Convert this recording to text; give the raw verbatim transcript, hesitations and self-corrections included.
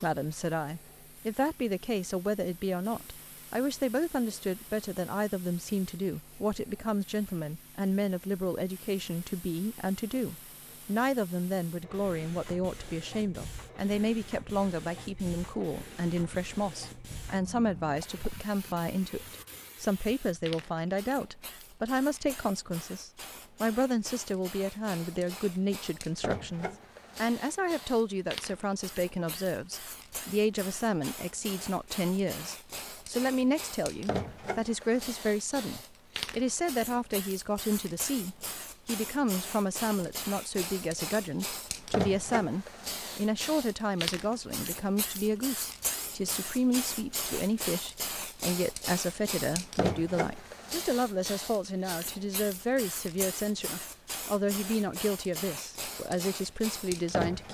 Madam, said I, if that be the case, or whether it be or not, I wish they both understood, better than either of them seem to do, what it becomes gentlemen and men of liberal education to be and to do. Neither of them then would glory in what they ought to be ashamed of, and they may be kept longer by keeping them cool and in fresh moss, and some advise to put camphire into it. Some papers they will find, I doubt, but I must take consequences. My brother and sister will be at hand with their good-natured constructions. And as I have told you that Sir Francis Bacon observes, the age of a salmon exceeds not ten years. So let me next tell you that his growth is very sudden. It is said that after he is got into the sea, he becomes from a salmonlet not so big as a gudgeon to be a salmon, in as short a time as a gosling becomes to be a goose. 'Tis supremely sweet to any fish, and yet as a fetida may do the like. Mister Lovelace has faults enow to deserve very severe censure, although he be not guilty of this, as it is principally designed to